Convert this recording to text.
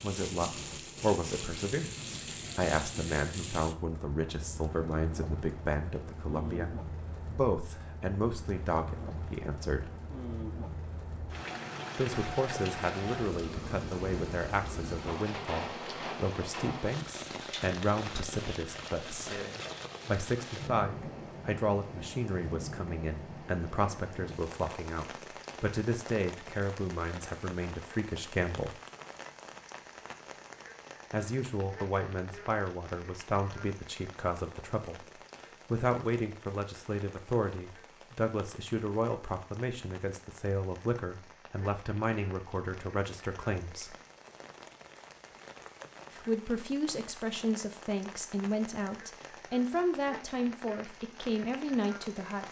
Was it luck, or was it perseverance? I asked the man who found one of the richest silver mines in the Big Bend of the Columbia. Both, and mostly dogged, he answered. Those with horses had literally to cut the way with their axes over windfall, over steep banks, and round precipitous cliffs. By 65, hydraulic machinery was coming in, and the prospectors were flocking out, but to this day the Caribou mines have remained a freakish gamble. As usual, the white men's firewater was found to be the chief cause of the trouble. Without waiting for legislative authority, Douglas issued a royal proclamation against the sale of liquor and left a mining recorder to register claims. With profuse expressions of thanks, and went out, and from that time forth it came every night to the hut,